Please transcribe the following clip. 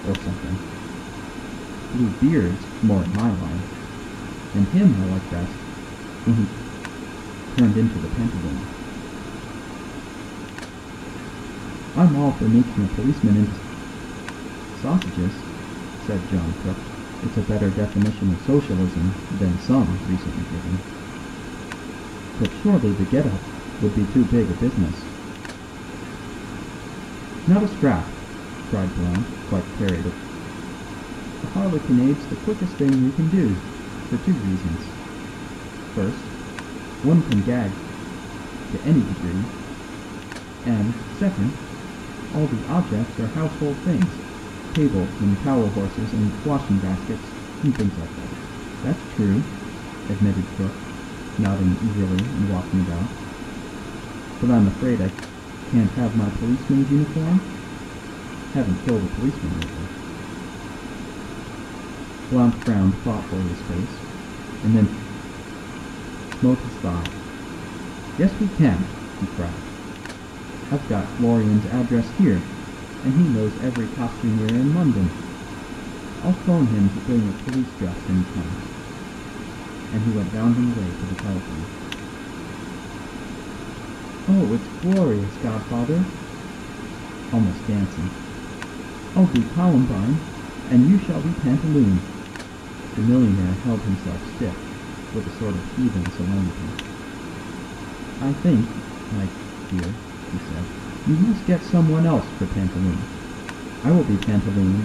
or something. Bluebeard's more in my line, and him I like best when he turned into the Pentagon. I'm all for making a policeman into sausages, said John Cook. It's a better definition of socialism than some recently given. But surely the get-up would be too big a business. Not a scrap, cried Brown, quite carried it. The harlequinade's the quickest thing we can do, for 2 reasons. First, one can gag to any degree, and second, all the objects are household things, tables and towel horses and washing baskets and things like that. That's true, admitted Cook, nodding eagerly and walking about. But I'm afraid I can't have my policeman's uniform. Haven't killed a policeman lately. Blount frowned thoughtfully his face, and then smote his thigh. Yes, we can, he cried. I've got Florian's address here, and he knows every costumier in London. I'll phone him to bring a police dress when he comes. And he went bounding away to the telephone. Oh, it's glorious, Godfather, almost dancing. I'll be Columbine, and you shall be Pantaloon. The millionaire held himself stiff, with a sort of heathen solemnity. I think, my dear, he said, you must get someone else for Pantaloon. I will be Pantaloon